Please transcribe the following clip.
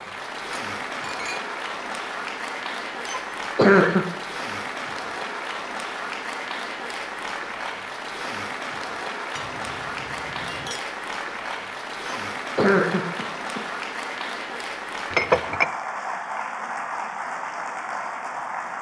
(no speech)